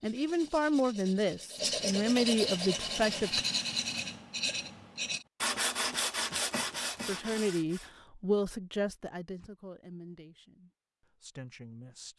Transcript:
and even far more than this, a remedy of the defective fraternity will suggest the identical emendation. Stenching mist.